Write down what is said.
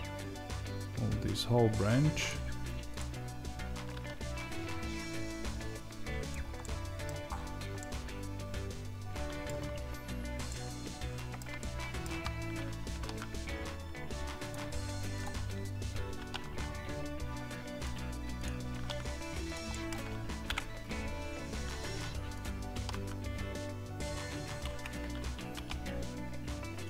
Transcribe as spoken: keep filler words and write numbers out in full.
of this whole branch.